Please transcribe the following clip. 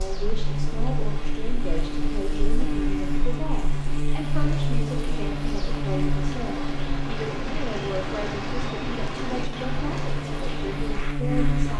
and furnish music to bands at the play of the show. Even the hero were afraid that this would be too much of a classic, so they were very